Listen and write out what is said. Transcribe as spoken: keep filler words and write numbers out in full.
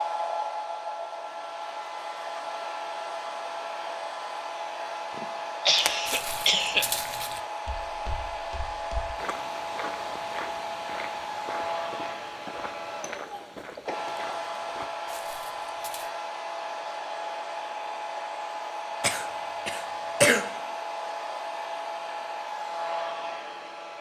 (no speech)